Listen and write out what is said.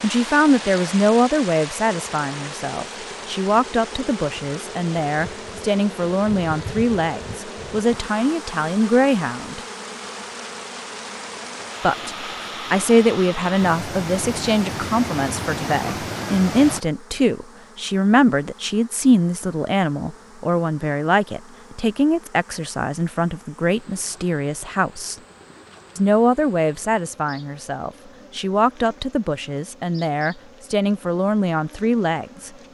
When she found that there was no other way of satisfying herself, she walked up to the bushes, and there, standing forlornly on 3 legs, was a tiny Italian greyhound. But I say that we have had enough of this exchange of compliments for today. In an instant, too, she remembered that she had seen this little animal, or one very like it, taking its exercise in front of the great mysterious house. With no other way of satisfying herself, she walked up to the bushes, and there, standing forlornly on 3 legs,